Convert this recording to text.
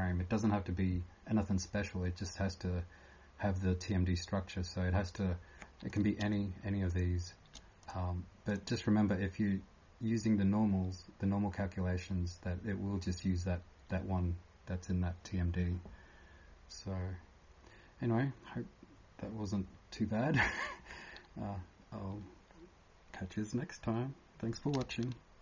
It doesn't have to be anything special. It just has to have the TMD structure. So it can be any of these. But just remember, if you're using the normal calculations, that it will just use that one that's in that TMD. So anyway, hope that wasn't too bad. I'll catch you next time. Thanks for watching.